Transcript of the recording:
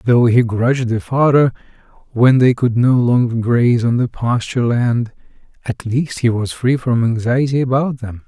though he grudged the fodder when they could no longer graze on the pasture land. At least he was free from anxiety about them.